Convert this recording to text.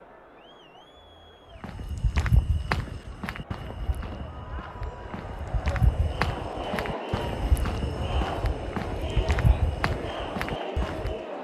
(no speech)